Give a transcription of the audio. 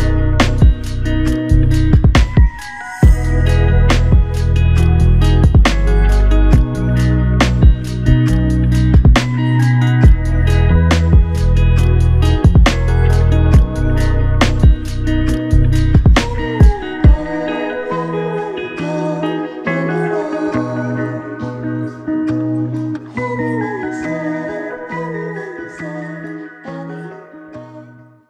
(no speech)